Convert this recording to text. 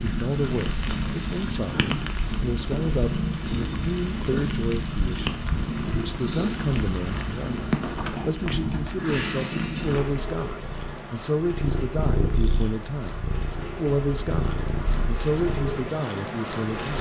Even all the work is inside, it is swallowed up in the clean, clear joy of creation, which does not come to man to wonder, lest he should consider himself equal of his God, and so refuse to die at the appointed time.